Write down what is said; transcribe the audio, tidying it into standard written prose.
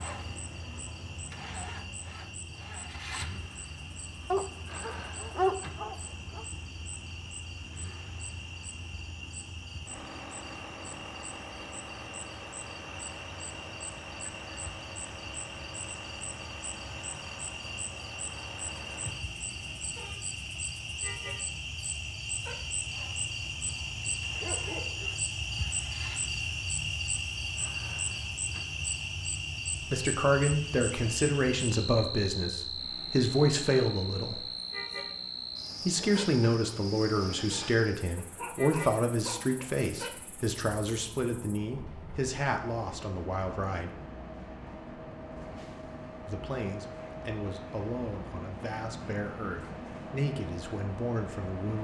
Mr. Cargan, there are considerations above business. His voice failed a little. He scarcely noticed the loiterers who stared at him, or thought of his streaked face, his trousers split at the knee, his hat lost on the wild ride. The plains, and was alone on a vast bare earth, naked as when born from the womb